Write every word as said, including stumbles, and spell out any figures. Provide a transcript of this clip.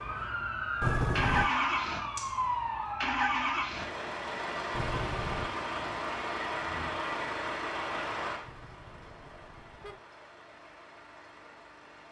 (no speech)